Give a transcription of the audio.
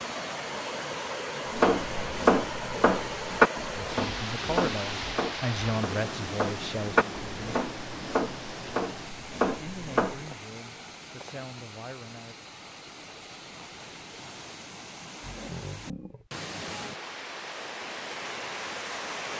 Welcome to the corridor, a Jean Brett's voice shouted through the In the neighboring room, the sound of iron output.